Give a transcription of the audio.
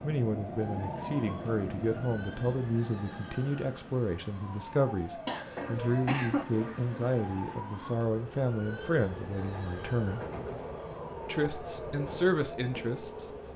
Many would have been in an exceeding hurry to get home to tell the news of the continued explorations and discoveries, and to relieve the anxiety of the sorrowing family and friends awaiting her return. Trysts and service interests